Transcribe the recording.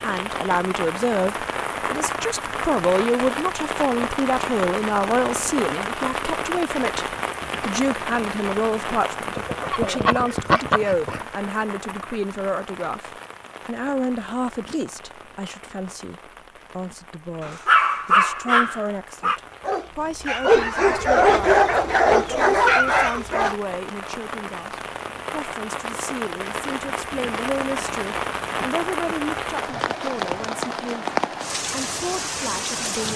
and, allow me to observe, it is just probable you would not have fallen through that hole in our royal ceiling if you had kept away from it." The Duke handed him a roll of parchment, which he glanced critically over, and handed to the Queen for her autograph. "An hour and a half at least, I should fancy," answered the boy, with a strong foreign accent. Twice he opened his eyes to reply, and twice all sounds died away in a choking gasp. Reference to the ceiling seemed to explain the whole mystery, and everybody looked up at the corner whence he came, and saw the flash that had been